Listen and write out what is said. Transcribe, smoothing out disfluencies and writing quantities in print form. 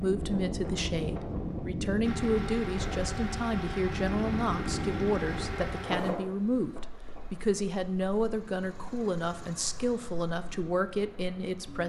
moved him into the shade, returning to her duties just in time to hear General Knox give orders that the cannon be removed, because he had no other gunner cool enough and skillful enough to work it in its present